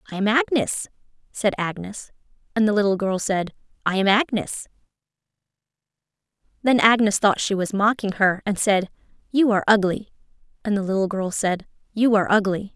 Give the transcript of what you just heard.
"I am Agnes," said Agnes, and the little girl said, "I am Agnes." Then Agnes thought she was mocking her and said, "You are ugly," and the little girl said, "You are ugly."